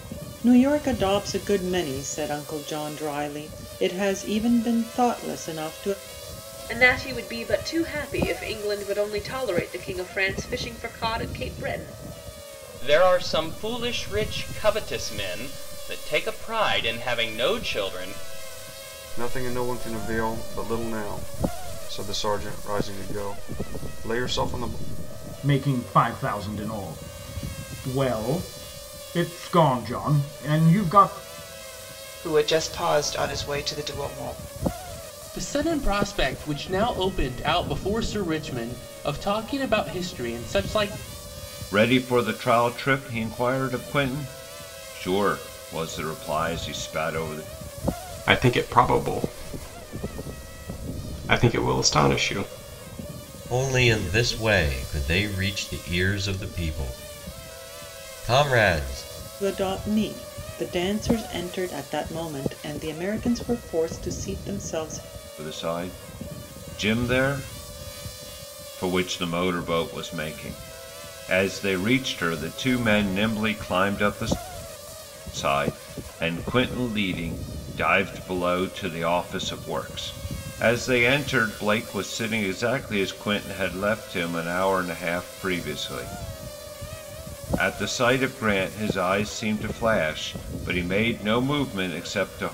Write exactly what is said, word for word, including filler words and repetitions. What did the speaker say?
"New York adopts a good many," said Uncle John dryly. "It has even been thoughtless enough to..." And that he would be but too happy if England would only tolerate the King of France fishing for cod at Cape Breton. "There are some foolish, rich, covetous men that take a pride in having no children." "Nothing and no one can avail but little now," said the sergeant, rising to go. "Lay yourself on the..." Making five thousand in all. "Well, it's gone, John, and you've got..." Who had just paused on his way to the Duomo. The sudden prospect which now opened out before Sir Richmond of talking about history and such like... "Ready for the trial trip?" he inquired of Quentin. "Sure," was the reply as he spat over the... "I think it probable. I think it will astonish you." Only in this way could they reach the ears of the people. "Comrades!" "To adopt me." The dancers entered at that moment, and the Americans were forced to seat themselves to the side. Jim there, for which the motorboat was making. As they reached her, the two men nimbly climbed up the side, and Quentin leading, dived below to the office of works. As they entered, Blake was sitting exactly as Quentin had left him an hour and a half previously. At the sight of Grant, his eyes seemed to flash, but he made no movement except to